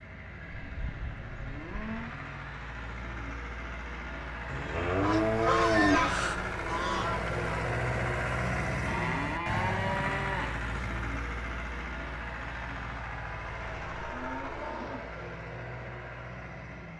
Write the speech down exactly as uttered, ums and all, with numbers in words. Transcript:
(no speech)